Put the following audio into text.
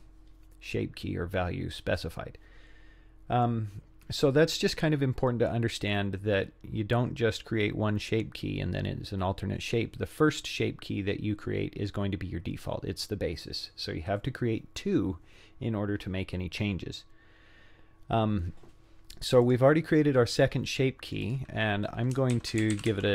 shape key or value specified. So that's just kind of important to understand, that you don't just create one shape key and then it's an alternate shape. The first shape key that you create is going to be your default. It's the basis. So you have to create 2 in order to make any changes. So we've already created our second shape key, and I'm going to give it